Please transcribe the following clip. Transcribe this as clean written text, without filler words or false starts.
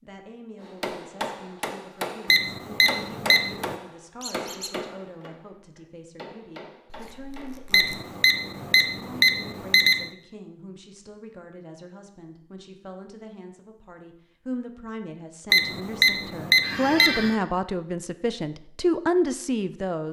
That amiable princess came king of her beauties, and the scars with which Odo had hoped to deface her beauty returned into ink, succumbed to the embraces of the king, whom she still regarded as her husband, when she fell into the hands of a party whom the primate had sent to intercept her. A glance at the map ought to have been sufficient to undeceive those